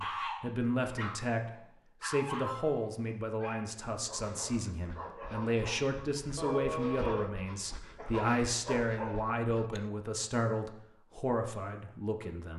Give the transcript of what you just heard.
had been left intact, save for the holes made by the lion's tusks on seizing him, and lay a short distance away from the other remains, the eyes staring wide open with a startled, horrified look in them.